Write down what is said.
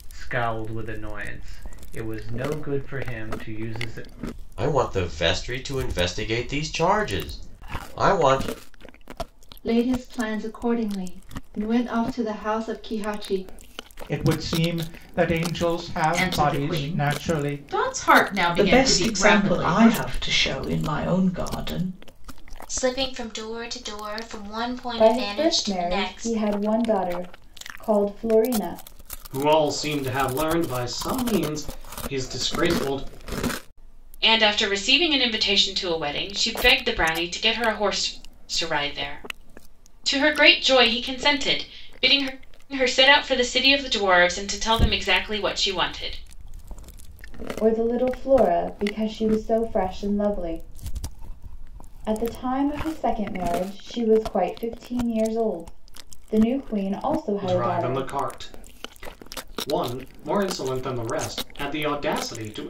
scowled with annoyance. It was no good for him to use his... I want the vestry to investigate these charges. I want... laid his plans accordingly, and went off to the house of Kihachi. It would seem that angels have bodies naturally. Dot's heart now began to beat rapidly. The best example I have to show in my own garden. Slipping from door to door, from one point of vantage to the next. He had one daughter, called Florina, who all seem to have learned by some means his disgraceful... And after receiving an invitation to a wedding, she begged the brownie to get her a horse to ride there. To her great joy, he consented, bidding her set out for the city of the dwarves and to tell them exactly what she wanted. Or the little Flora, because she was so fresh and lovely. At the time of his second marriage, she was quite 15 years old. The new queen also had a daughter. Drive in the cart. One, more insolent than the rest, had the audacity to